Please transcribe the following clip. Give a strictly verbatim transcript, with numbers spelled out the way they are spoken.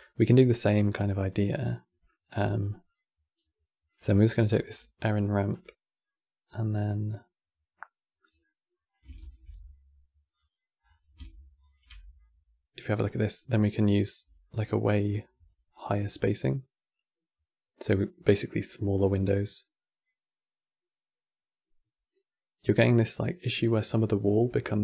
We can do the same kind of idea. Um, so I'm just going to take this Erin ramp and then if you have a look at this, then we can use like a way higher spacing. So basically smaller windows. You're getting this like issue where some of the wall becomes